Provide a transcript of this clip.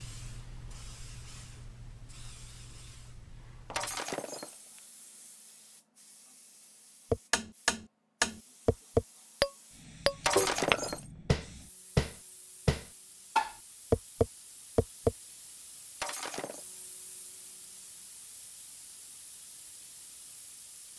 (no speech)